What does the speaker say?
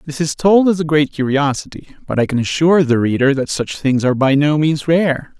This is told as a great curiosity, but I can assure the reader that such things are by no means rare.